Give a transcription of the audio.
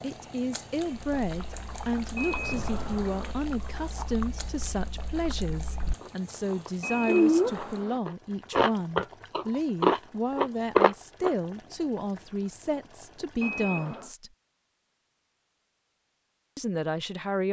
It is ill-bred, and looks as if you are unaccustomed to such pleasures, and so desirous to prolong each one. Leave while there are still 2 or 3 sets to be danced. That I should hurry